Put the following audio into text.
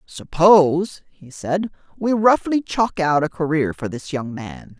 "Suppose," he said, "we roughly chalk out a career for this young man.